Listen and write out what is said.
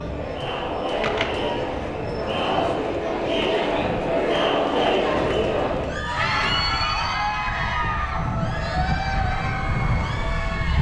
(no speech)